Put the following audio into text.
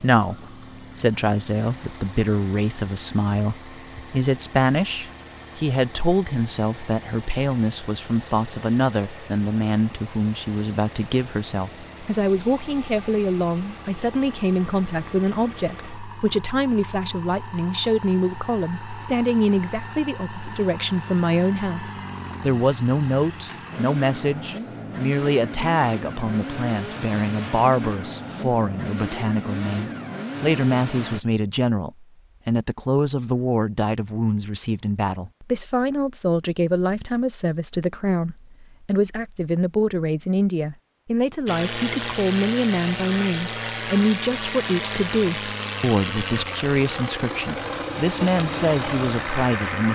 "No," said Drysdale, with the bitter wraith of a smile. "Is it Spanish?" He had told himself that her paleness was from thoughts of another than the man to whom she was about to give herself. As I was walking carefully along, I suddenly came in contact with an object, which a timely flash of lightning showed me was a column, standing in exactly the opposite direction from my own house. There was no note, no message, merely a tag upon the plant bearing a barbarous, foreign, or botanical name. Later Matthews was made a general, and at the close of the war died of wounds received in battle. This fine old soldier gave a lifetime of service to the Crown, and was active in the border raids in India. In later life, he could call many a man by name, and knew just what each could do. Bored with this curious inscription, this man says he was a private in the